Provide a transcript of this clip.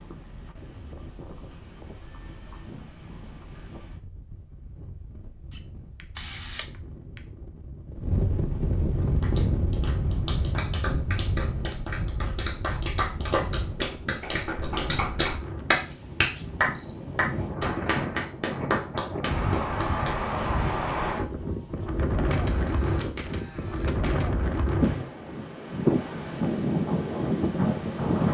(no speech)